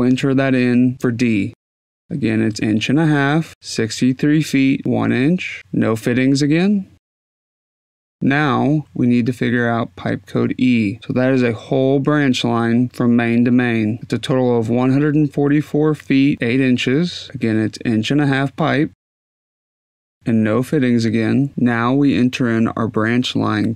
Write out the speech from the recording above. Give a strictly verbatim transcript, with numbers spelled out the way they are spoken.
Enter that in for D. Again, it's inch and a half, sixty-three feet, one inch, no fittings again. Now we need to figure out pipe code E. So that is a whole branch line from main to main. It's a total of one hundred forty-four feet, eight inches. Again, it's inch and a half pipe and no fittings again. Now we enter in our branch line